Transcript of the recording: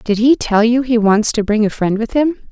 Did he tell you he wants to bring a friend with him?